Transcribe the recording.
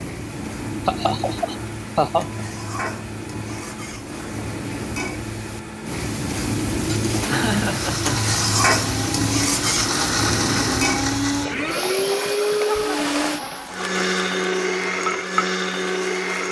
(no speech)